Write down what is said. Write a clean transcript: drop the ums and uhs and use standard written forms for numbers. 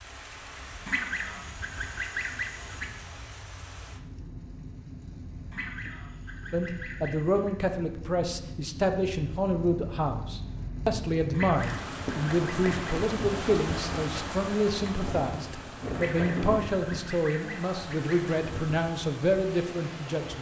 At the Roman Catholic press established in Holyrood House, vastly admired and with whose political feelings I strongly sympathized, but the impartial historian must with regret pronounce a very different judgment.